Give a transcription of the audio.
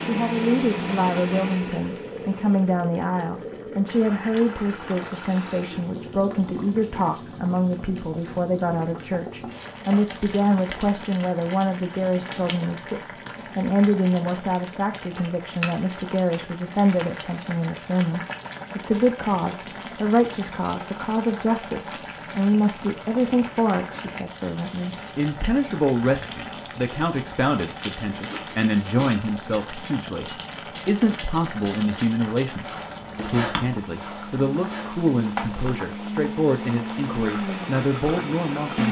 She had alluded to Lyra Wilmington in coming down the aisle, and she had hurried to escape the sensation which broke into eager talk among the people before they got out of church, and which began with question whether one of the Gerrish children was sick, and ended in the more satisfactory conviction that Mr. Gerrish was offended at something in the sermon. It's a good cause, a righteous cause, the cause of justice, and we must do everything for it, she said fervently. Impenetrable reticence. The Count expounded its pretensions, and enjoying himself hugely. Isn't possible in the human relations. His candidly, with a look cool in its composure, straightforward in its inquiry, neither bold nor mocking.